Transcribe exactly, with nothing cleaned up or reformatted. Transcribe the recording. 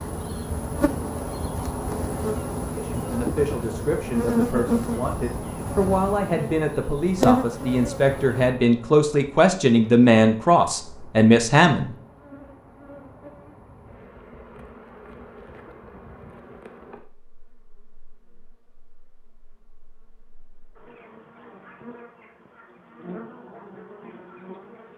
An official description of the person wanted. For while I had been at the police office, the inspector had been closely questioning the man Cross and Miss Hammond.